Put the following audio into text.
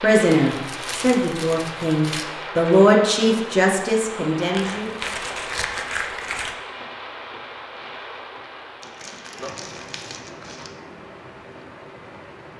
Prisoner, said the Dwarf King, the Lord Chief Justice condemns you.